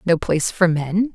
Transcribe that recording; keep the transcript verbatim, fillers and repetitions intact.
No place for men?